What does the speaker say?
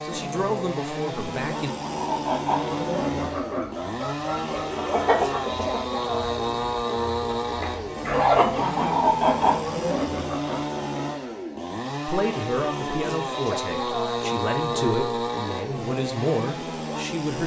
So she drove them before her back in... played her on the pianoforte. She let him to it, and then, what is more, she would herself